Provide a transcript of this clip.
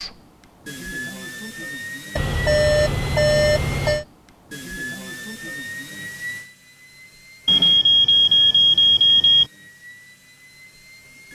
(no speech)